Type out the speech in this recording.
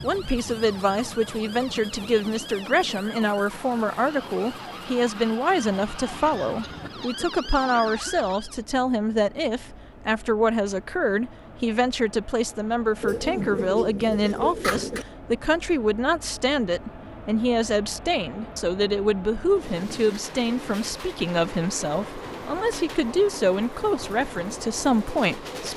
One piece of advice which we ventured to give Mr. Gresham in our former article, he has been wise enough to follow. We took upon ourselves to tell him that if, after what has occurred, he ventured to place the member for Tankerville again in office, the country would not stand it, and he has abstained, so that it would behoove him to abstain from speaking of himself, unless he could do so in close reference to some point